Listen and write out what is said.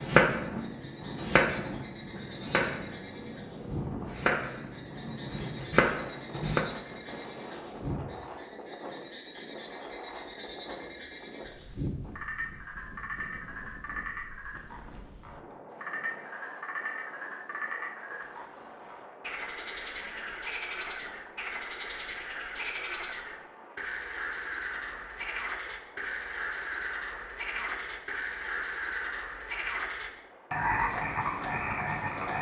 (no speech)